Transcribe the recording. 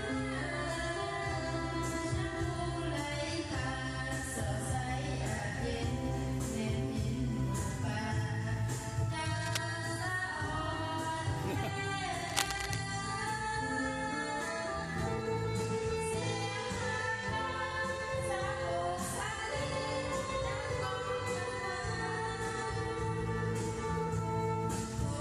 (no speech)